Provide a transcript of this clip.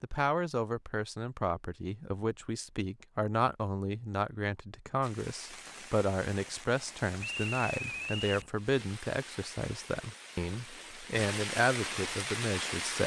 The powers over person and property of which we speak are not only not granted to Congress, but are in express terms denied, and they are forbidden to exercise them. And an advocate of the measure said,